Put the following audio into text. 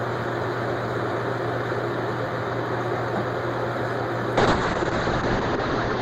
(no speech)